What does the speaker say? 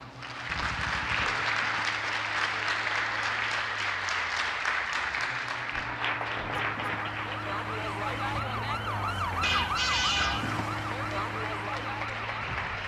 (no speech)